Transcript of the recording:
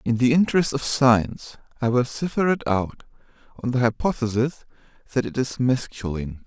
In the interest of science, I vociferate out on the hypothesis that it is masculine.